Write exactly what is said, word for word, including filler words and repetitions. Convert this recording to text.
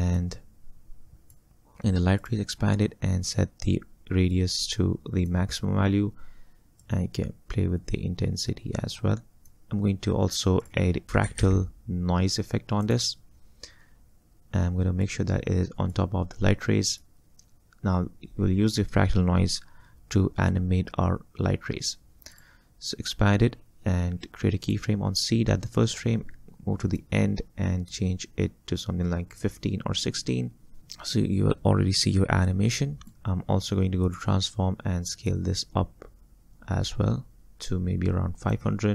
and in the light trace expand it and set the radius to the maximum value. I can play with the intensity as well. I'm going to also add fractal noise effect on this. I'm going to make sure that it is on top of the light trace. Now we'll use the fractal noise to animate our light trace. So expand it and create a keyframe on seed at the first frame, move to the end and change it to something like fifteen or sixteen. So you will already see your animation. I'm also going to go to transform and scale this up as well to maybe around five hundred.